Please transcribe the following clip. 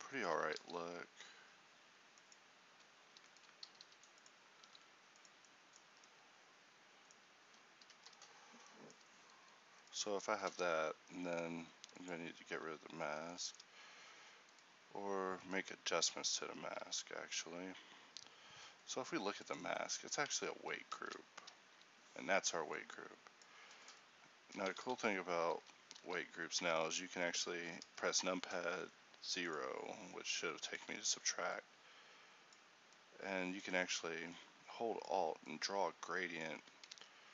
pretty alright look. So if I have that, and then I'm going to need to get rid of the mask, or make adjustments to the mask actually. So if we look at the mask, it's actually a weight group, and that's our weight group. Now the cool thing about weight groups now is you can actually press numpad 0, which should have taken me to subtract, and you can actually hold Alt and draw a gradient